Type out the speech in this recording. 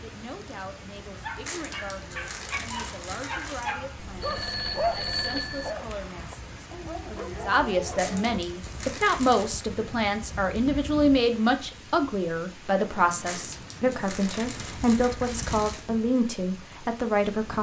It no doubt enables ignorant gardeners to use a larger variety of plants as senseless color masks, but it is obvious that many, if not most, of the plants are individually made much uglier by the process. A carpenter and built what is called a lean-to at the right of her cottage.